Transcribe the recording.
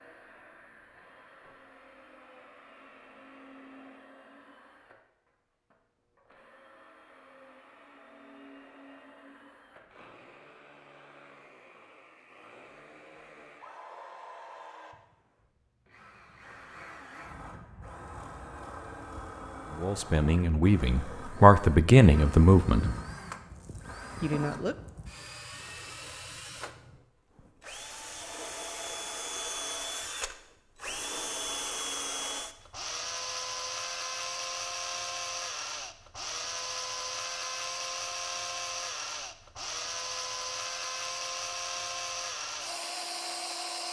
Wall spinning and weaving mark the beginning of the movement. You do not look.